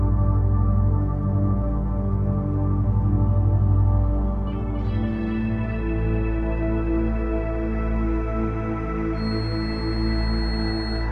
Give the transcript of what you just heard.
(no speech)